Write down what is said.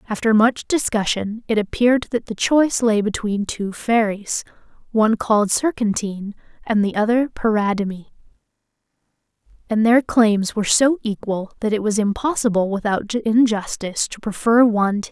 After much discussion, it appeared that the choice lay between two fairies, one called Serpentine and the other Parademy. And their claims were so equal that it was impossible without injustice to prefer one to